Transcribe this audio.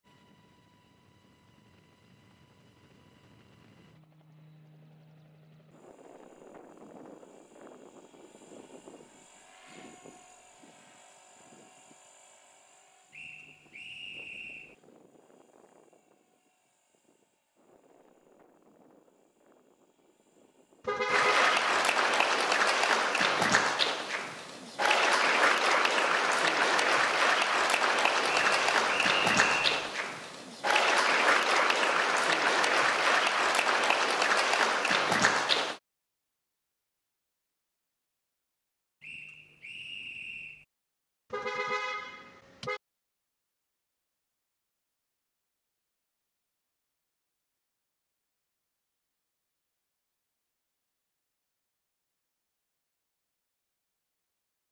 (no speech)